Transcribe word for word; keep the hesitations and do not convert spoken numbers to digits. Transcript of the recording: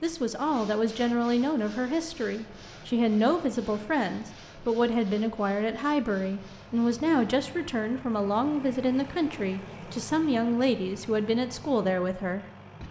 This was all that was generally known of her history. She had no visible friends but what had been acquired at Highbury, and was now just returned from a long visit in the country to some young ladies who had been at school there with her.